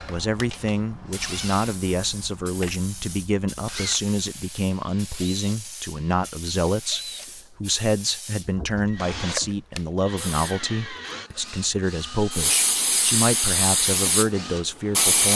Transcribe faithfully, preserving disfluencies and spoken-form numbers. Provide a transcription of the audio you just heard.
Was everything which was not of the essence of religion to be given up as soon as it became unpleasing to a knot of zealots, whose heads had been turned by conceit and the love of novelty, considered as popish? She might perhaps have averted those fearful